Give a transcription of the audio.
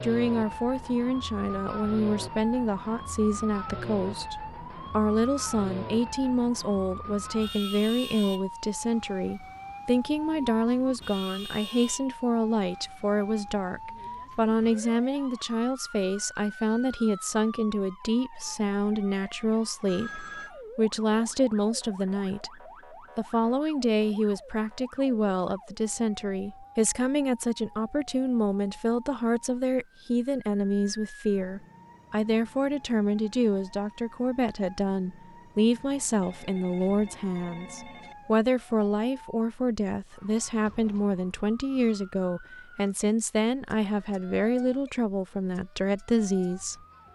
During our 4th year in China, when we were spending the hot season at the coast, our little son, 18 months old, was taken very ill with dysentery. Thinking my darling was gone, I hastened for a light, for it was dark, but on examining the child's face, I found that he had sunk into a deep, sound, natural sleep, which lasted most of the night. The following day he was practically well of the dysentery. His coming at such an opportune moment filled the hearts of their heathen enemies with fear. I therefore determined to do as Dr. Corbett had done, leave myself in the Lord's hands. Whether for life or for death, this happened more than 20 years ago, and since then I have had very little trouble from that dread disease.